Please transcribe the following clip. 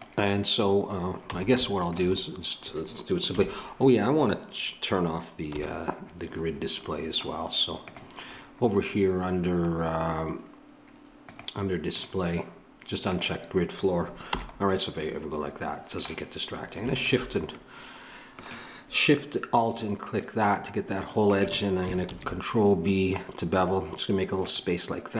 And so I guess what I'll do is let's do it simply. Oh yeah, I want to turn off the grid display as well. So over here under display, just uncheck grid floor. All right, so if I ever go like that, it doesn't get distracting. And I Shift Alt and click that to get that whole edge, and I'm going to Control B to bevel. It's going to make a little space like that.